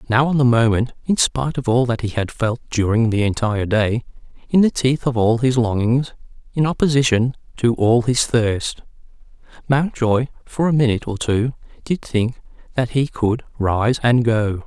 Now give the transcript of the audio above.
Now on the moment, in spite of all that he had felt during the entire day, in the teeth of all his longings, in opposition to all his thirst, Mountjoy, for a minute or two, did think that he could rise and go.